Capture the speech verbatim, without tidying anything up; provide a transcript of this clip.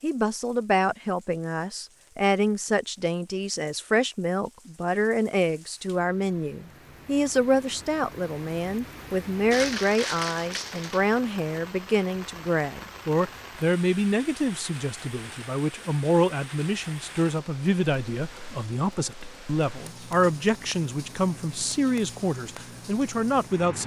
He bustled about helping us, adding such dainties as fresh milk, butter, and eggs to our menu. He is a rather stout little man, with merry gray eyes and brown hair beginning to gray. Or there may be negative suggestibility, by which a moral admonition stirs up a vivid idea of the opposite level. Are objections which come from serious quarters, and which are not without